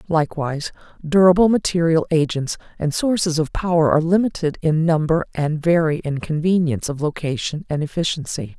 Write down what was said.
Likewise, durable material agents and sources of power are limited in number and vary in convenience of location and efficiency.